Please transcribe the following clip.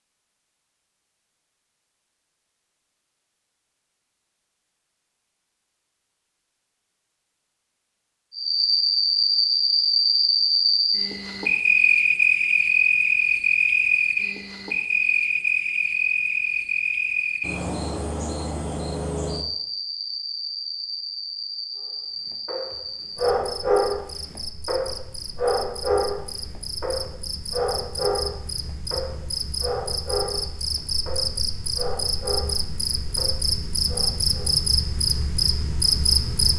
(no speech)